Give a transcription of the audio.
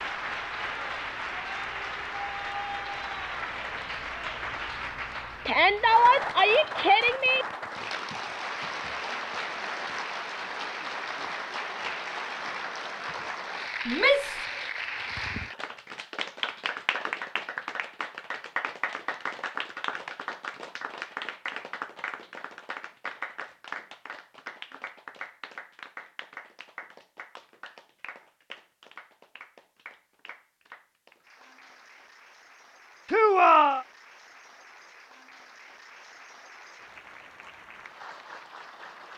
$10? Are you kidding me? Miss! Tua!